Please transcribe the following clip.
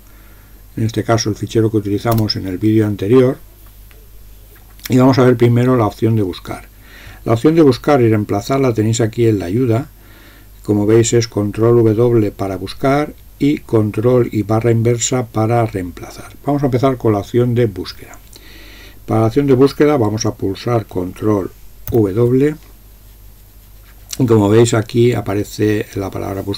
en este caso el fichero que utilizamos en el vídeo anterior, y vamos a ver primero la opción de buscar. La opción de buscar y reemplazar la tenéis aquí en la ayuda. Como veis es control W para buscar y control y barra inversa para reemplazar. Vamos a empezar con la opción de búsqueda. Para la opción de búsqueda vamos a pulsar control W y como veis aquí aparece la palabra